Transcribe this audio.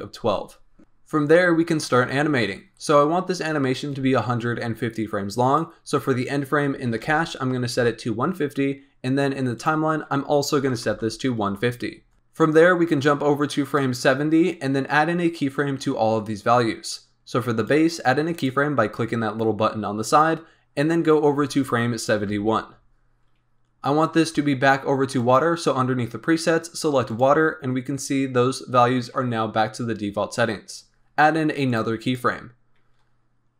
of 12. From there, we can start animating. So I want this animation to be 150 frames long. So for the end frame in the cache, I'm going to set it to 150. And then in the timeline, I'm also going to set this to 150. From there, we can jump over to frame 70 and then add in a keyframe to all of these values. So for the base, add in a keyframe by clicking that little button on the side and then go over to frame 71. I want this to be back over to water, so underneath the presets, select water and we can see those values are now back to the default settings. Add in another keyframe.